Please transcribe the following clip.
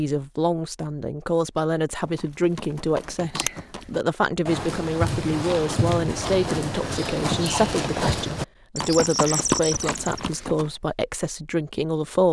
of long-standing, caused by Leonard's habit of drinking to excess. But the fact of his becoming rapidly worse while in a state of intoxication settled the question as to whether the last fatal attack was caused by excess of drinking or the fall.